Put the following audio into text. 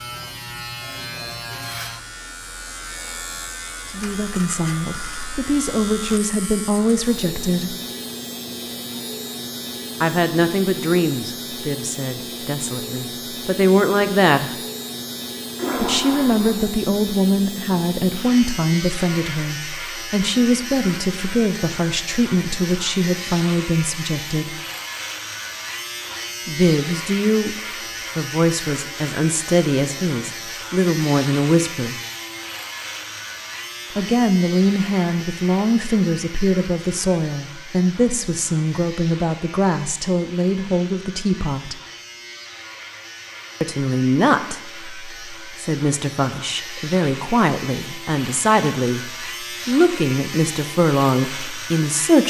To be reconciled, but these overtures had been always rejected. I've had nothing but dreams, Bibb said, desolately. But they weren't like that. But she remembered that the old woman had at one time befriended her, and she was ready to forgive the harsh treatment to which she had finally been subjected. Bibbs, do you... Her voice was as unsteady as his, little more than a whisper. Again the lean hand with long fingers appeared above the soil, and this was seen groping about the grass till it laid hold of the teapot. Certainly not, said Mr. Fyshe, very quietly and decidedly, looking at Mr. Furlong in search